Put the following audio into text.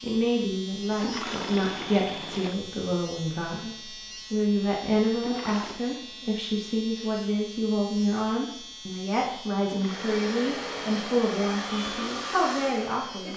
And maybe life is not yet sealed the little one God. Will you let Annabel ask her if she sees what it is you hold in your arms? Henriette, rising hurriedly and full of warmth and tears. How very awkward.